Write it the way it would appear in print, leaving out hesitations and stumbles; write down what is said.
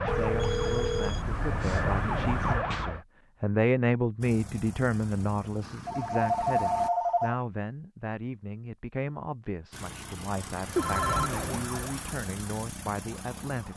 They are the world's master football and chief officer, and they enabled me to determine the Nautilus's exact heading. Now then, that evening, it became obvious, much to my satisfaction, that we were returning north by the Atlantic